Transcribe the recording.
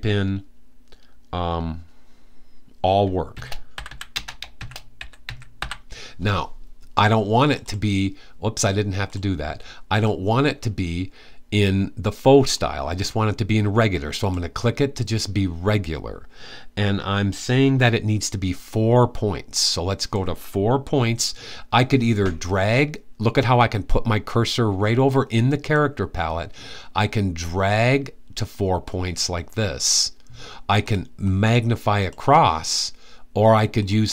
pin all work. Now, I don't want it to be, whoops, I didn't have to do that. I don't want it to be in the faux style. I just want it to be in regular. So I'm going to click it to just be regular. And I'm saying that it needs to be 4 points. So let's go to 4 points. I could either drag, look at how I can put my cursor right over in the character palette. I can drag to 4 points like this. I can magnify across, or I could use